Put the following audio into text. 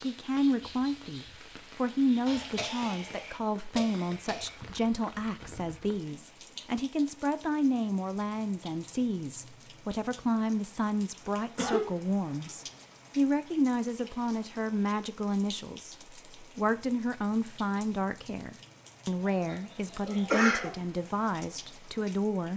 he can requite thee, for he knows the charms that call fame on such gentle acts as these, and he can spread thy name o'er lands and seas, whatever clime the sun's bright circle warms. He recognizes upon it her magical initials, worked in her own fine dark hair, and rare is but invented and devised to adore